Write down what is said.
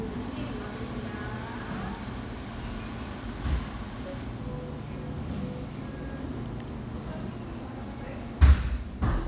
(no speech)